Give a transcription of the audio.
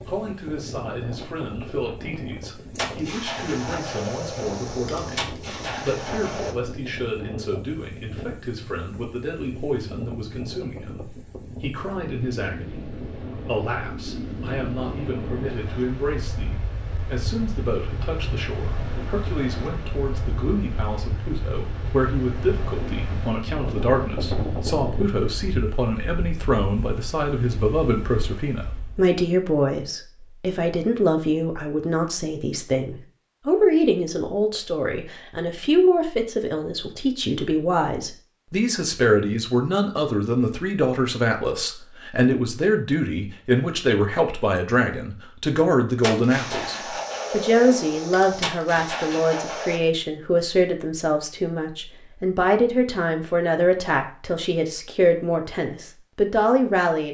Calling to his side his friend Philoctetes, he wished to embrace him once more before dying, but fearful lest he should in so doing infect his friend with the deadly poison that was consuming him, he cried in his agony, "Alas! I am not even permitted to embrace thee." As soon as the boat had touched the shore, Hercules went towards the gloomy palace of Pluto, where he with difficulty, on account of the darkness, saw Pluto seated upon an ebony throne by the side of his beloved Proserpina. My dear boys, if I didn't love you, I would not say these things. Overeating is an old story, and a few more fits of illness will teach you to be wise. These Hesperides were none other than the 3 daughters of Atlas, and it was their duty, in which they were helped by a dragon, to guard the golden apples. The Josie loved to harass the lords of creation who asserted themselves too much, and bided her time for another attack till she had secured more tennis. But Dolly rallied